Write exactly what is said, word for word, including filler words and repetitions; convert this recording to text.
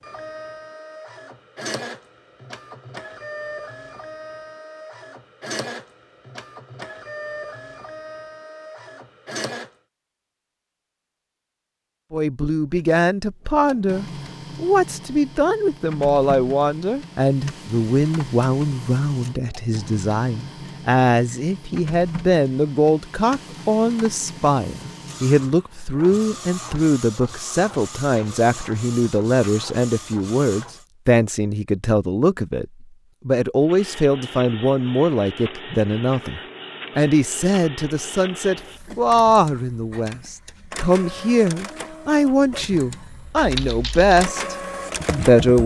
Boy Blue began to ponder, "What's to be done with them all, I wonder?" And the wind wound round at his desire, as if he had been the gold cock on the spire. He had looked through and through the book several times after he knew the letters and a few words, fancying he could tell the look of it, but had always failed to find one more like it than another. And he said to the sunset far in the west, "Come here, I want you, I know best." Better